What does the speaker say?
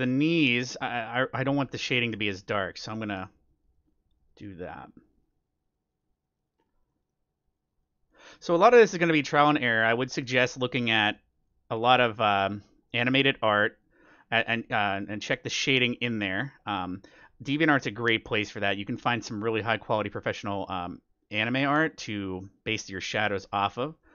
The knees, I don't want the shading to be as dark, so I'm going to do that. So a lot of this is going to be trial and error. I would suggest looking at a lot of animated art and check the shading in there. DeviantArt's a great place for that. You can find some really high quality professional anime art to base your shadows off of.